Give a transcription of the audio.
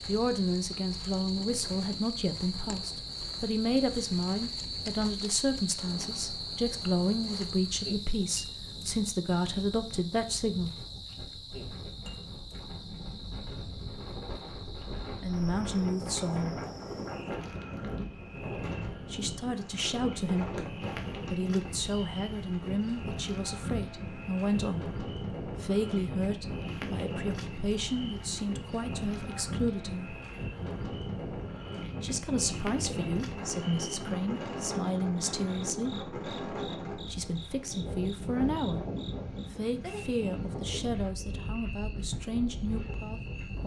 The ordinance against blowing a whistle had not yet been passed, but he made up his mind that under the circumstances Jack's blowing was a breach of the peace, since the guard had adopted that signal. And the mountain youth saw him. She started to shout to him, but he looked so haggard and grim that she was afraid, and went on, vaguely hurt by a preoccupation that seemed quite to have excluded her. "She's got a surprise for you," said Mrs. Crane, smiling mysteriously. "She's been fixing for you for an hour." Vague fear of the shadows that hung about the strange new path